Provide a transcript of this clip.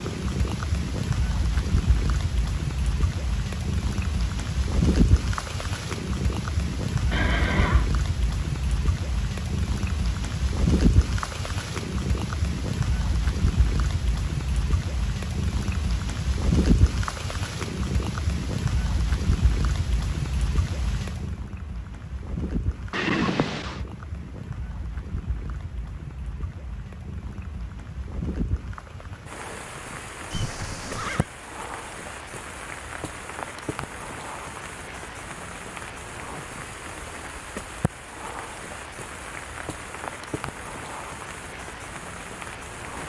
(no speech)